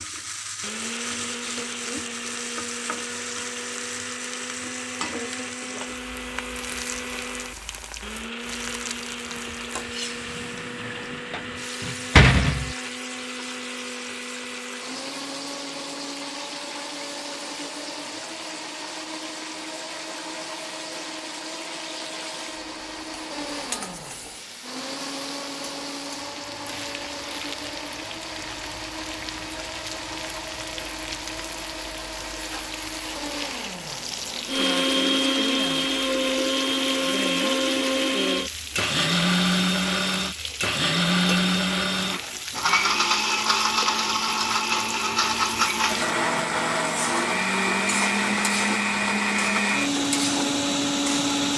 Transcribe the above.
(no speech)